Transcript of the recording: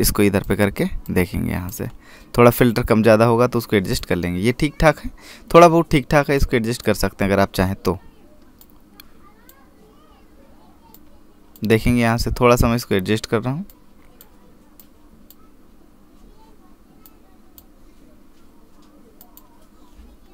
इसको इधर पे करके देखेंगे, यहाँ से थोड़ा फ़िल्टर कम ज़्यादा होगा तो उसको एडजस्ट कर लेंगे। ये ठीक ठाक है, थोड़ा बहुत ठीक ठाक है, इसको एडजस्ट कर सकते हैं अगर आप चाहें तो। देखेंगे यहाँ से थोड़ा सा मैं इसको एडजस्ट कर रहा हूँ।